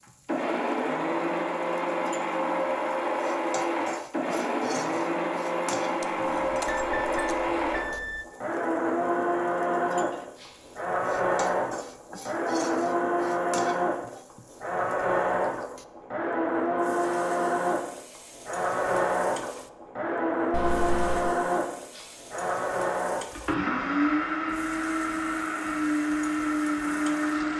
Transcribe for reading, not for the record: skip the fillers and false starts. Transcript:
(no speech)